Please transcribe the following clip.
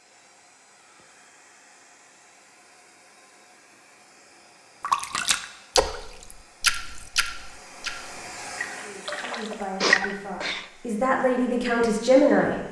Is that lady the Countess Gemini?